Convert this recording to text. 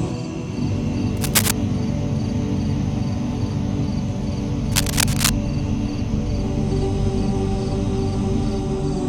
(no speech)